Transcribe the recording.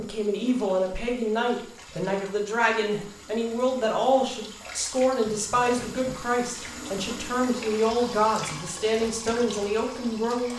became an evil and a pagan knight, the Knight of the Dragon, and he willed that all should scorn and despise the good Christ, and should turn to the old gods of the standing stones and the oaken grove.